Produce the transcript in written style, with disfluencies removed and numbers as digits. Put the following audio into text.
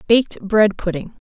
Baked bread pudding.